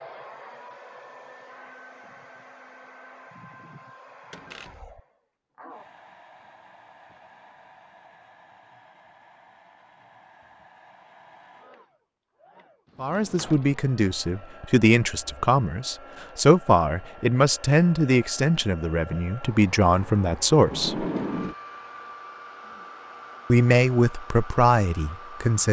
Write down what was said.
Ow. Far as this would be conducive to the interest of commerce, so far it must tend to the extension of the revenue to be drawn from that source. We may with propriety consider